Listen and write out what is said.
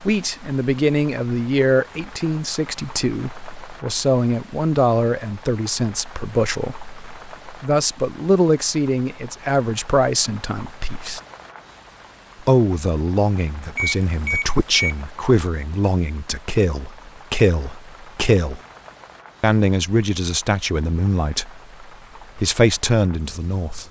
Wheat in the beginning of the year 1862 was selling at $1.30 per bushel, thus but little exceeding its average price in time of peace. Oh, the longing that was in him, the twitching, quivering longing to kill, kill, kill. Standing as rigid as a statue in the moonlight, his face turned into the north.